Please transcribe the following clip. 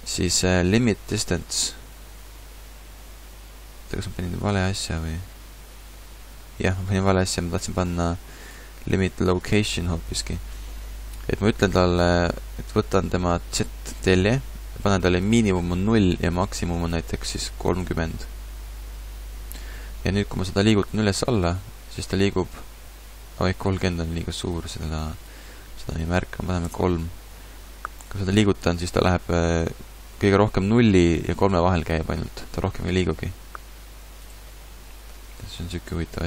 siis limit distance. Kas ma panin vale asja või? Jah, ma panin vale asja, ma tahtsin panna limit location hoopiski. Et ma ütlen talle, et võtan tema Z-telje, panen talle miinimum on 0 ja maksimum on näiteks siis 30. Ja nüüd, kui ma seda liigutan üles alla, siis ta liigub, 30 on liiga suur, seda ei märka, ma paneme 3. Kui seda liigutan, siis ta läheb kõige rohkem 0 ja 3 vahel käib ainult, ta rohkem ei liigugi. See on siuke huvitav.